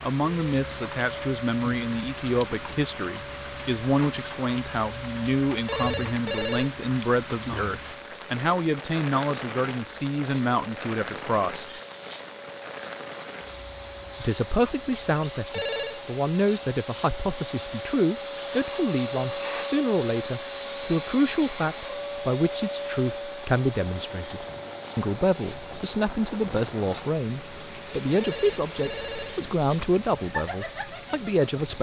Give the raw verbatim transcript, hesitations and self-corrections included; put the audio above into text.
Among the myths attached to his memory in the Ethiopic history is one which explains how he knew and comprehended the length and breadth of the earth, and how he obtained knowledge regarding the seas and mountains he would have to cross. It is a perfectly sound method, for one knows that if a hypothesis be true, it will lead one, sooner or later, to a crucial fact by which its truth can be demonstrated. Single bevel to snap into the bezel off rain, but the edge of this object was ground to a double bevel, like the edge of a space.